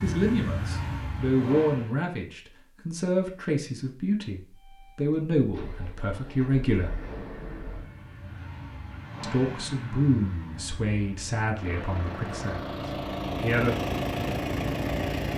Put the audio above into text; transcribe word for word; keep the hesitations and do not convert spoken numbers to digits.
His lineaments, though worn and ravaged, conserved traces of beauty. They were noble and perfectly regular. Stalks of broom swayed sadly upon the quicksand. Here